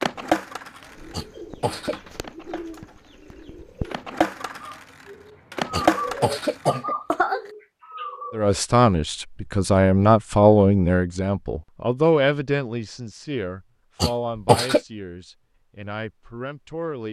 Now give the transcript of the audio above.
They're astonished because I am not following their example. Although evidently sincere, fall on biased ears, and I peremptorily